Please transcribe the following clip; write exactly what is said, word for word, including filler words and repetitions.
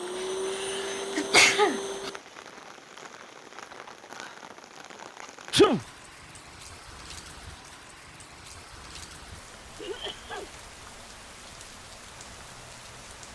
(no speech)